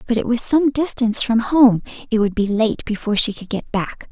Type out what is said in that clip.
but it was some distance from home. It would be late before she could get back.